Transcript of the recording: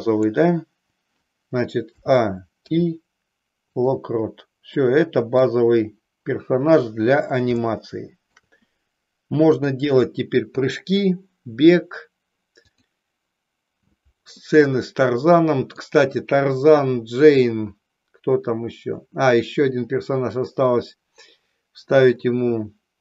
базовый, значит, и Локрот. Все, это базовый персонаж для анимации. Можно делать теперь прыжки, бег, сцены с Тарзаном. Кстати, Тарзан, Джейн, кто там еще? Еще один персонаж осталось. Вставить ему